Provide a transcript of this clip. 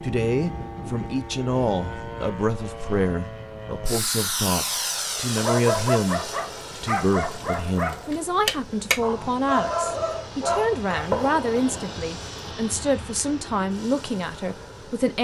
Today, from each and all, a breath of prayer, a pulse of thought, to memory of him, to birth of him. When his eye happened to fall upon Alice, he turned round rather instantly, and stood for some time looking at her with an